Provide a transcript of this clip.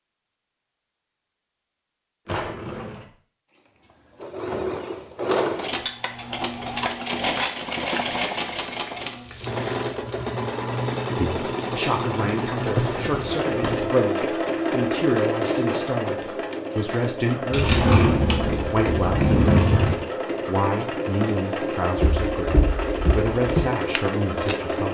The shock of my encounter short-circuited his brain. The material just didn't stun him. He was dressed in earth-fashion, white blouse and leather jacket, wide, knee-length trousers of gray, with a red sash covering the tip of the collar.